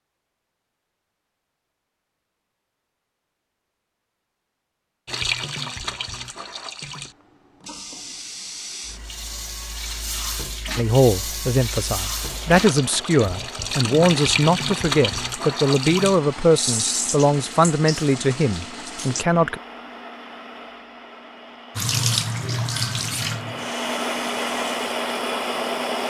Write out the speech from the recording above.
A hall is emphasized. That is obscure and warns us not to forget that the libido of a person belongs fundamentally to him and cannot...